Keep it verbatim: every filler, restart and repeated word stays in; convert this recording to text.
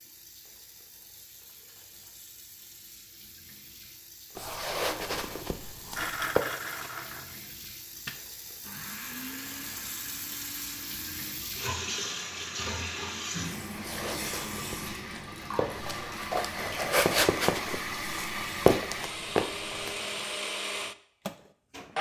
(no speech)